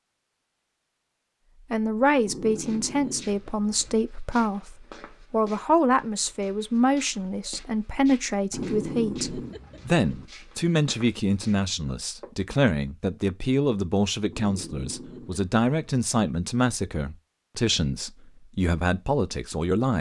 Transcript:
and the rays beat intensely upon the steep path, while the whole atmosphere was motionless and penetrated with heat. Then, 2 Mensheviki internationalists declaring that the appeal of the Bolshevik councillors was a direct incitement to massacre. Politicians, you have had politics all your lives.